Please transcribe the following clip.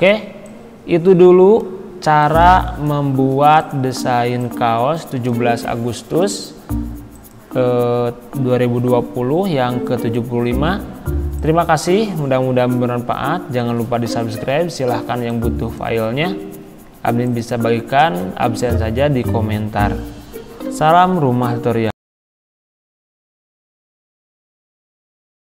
Oke, itu dulu cara membuat desain kaos 17 Agustus 2020 yang ke-75. Terima kasih, mudah-mudahan bermanfaat. Jangan lupa di subscribe, silahkan yang butuh filenya admin bisa bagikan, absen saja di komentar. Salam Rumah Tutorial.